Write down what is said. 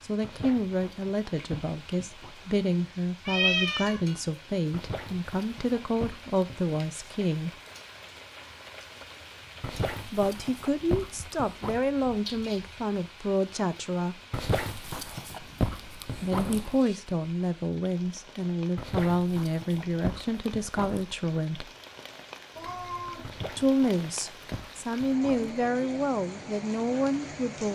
So the king wrote a letter to Balkis, bidding her follow the guidance of fate and come to the court of the wise king. But he couldn't stop very long to make fun of poor Chatra. Then he poised on level wings and looked around in every direction to discover the truant. Truth news. Sammy knew very well that no one would